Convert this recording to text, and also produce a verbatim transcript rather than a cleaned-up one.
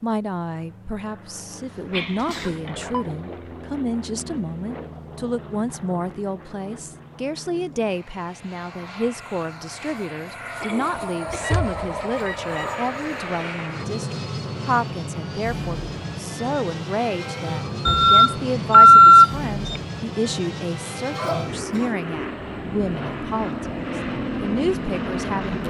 Might I, perhaps, if it would not be intruding, come in just a moment to look once more at the old place? Scarcely a day passed now that his corps of distributors did not leave some of his literature at every dwelling in the district. Hopkins had therefore become so enraged that, against the advice of his friends, he issued a circular sneering at women in politics. The newspapers having